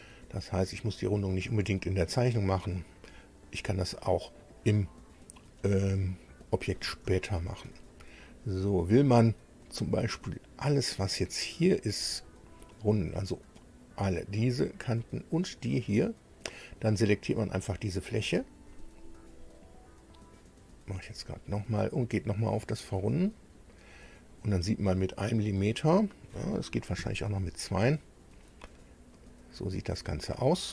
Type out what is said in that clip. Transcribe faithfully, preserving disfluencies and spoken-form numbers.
Das heißt, ich muss die Rundung nicht unbedingt in der Zeichnung machen. Ich kann das auch im ähm, Objekt später machen. So, will man zum Beispiel alles, was jetzt hier ist, runden, also alle diese Kanten und die hier, dann selektiert man einfach diese Fläche. Mache ich jetzt gerade nochmal und geht nochmal auf das Verrunden. Und dann sieht man mit einem Millimeter, ja, es geht wahrscheinlich auch noch mit zwei, so sieht das Ganze aus.